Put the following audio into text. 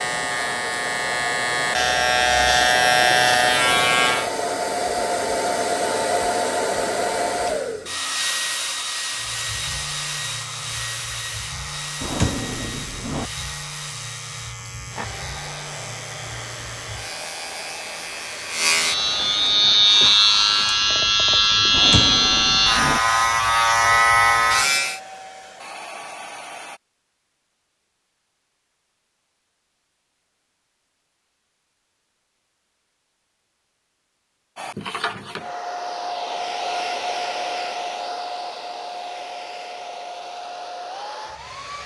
(no speech)